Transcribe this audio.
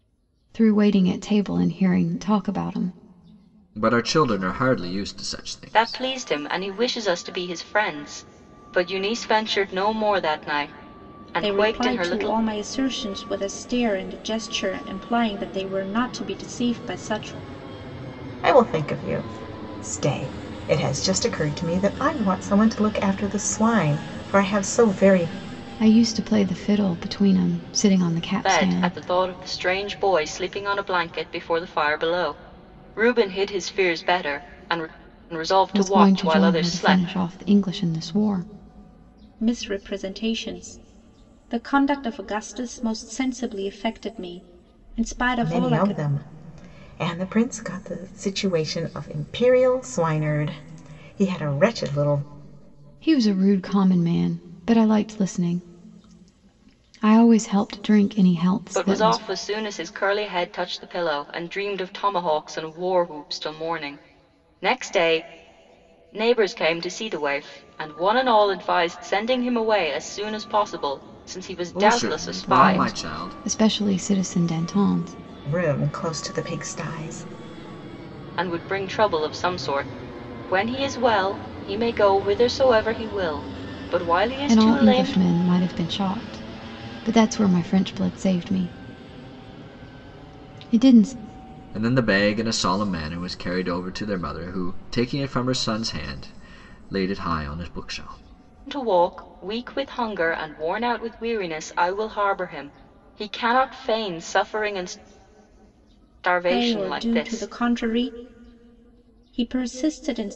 through waiting at table and hearing talk about 'em. But our children are hardly used to such things. That pleased him, and he wishes us to be his friends. But Eunice ventured no more that night, and they replied to all my assertions with a stare and a gesture, implying that they were not to be deceived by such. I will think of you. Stay. It has just occurred to me that I want someone to look after the swine, for I have so very... I used to play the fiddle between 'em, sitting on the capstan. At the thought of the strange boy sleeping on a blanket before the fire below. Reuben hid his fears better, and resolved to watch while others slept. Finish off the English in this war. Misrepresentations. The conduct of Augustus most sensibly affected me, in spite of all I could... them. And the prince got the situation of imperial swineherd. He had a wretched little... He was a rude common man, but I liked listening. I always helped drink any healths. But was off as soon as his curly head touched the pillow, and dreamed of tomahawks and war whoops till morning. Next day, neighbours came to see the waif, and one and all advised sending him away as soon as possible, since he was doubtless a spy. My child. Especially Citizen Danton's. Room close to the pigsties. And would bring trouble of some sort. When he is well, he may go whithersoever he will, but while he is too lame... And all Englishmen might have been shocked. But that's where my French blood saved me. It didn't... And then the bag in a solemn manner was carried over to their mother, who, taking it from her son's hand, laid it high on his bookshelf. To walk, weak with hunger and worn out with weariness, I will harbour him. He cannot feign suffering and starvation like this. To the contrary, he persisted in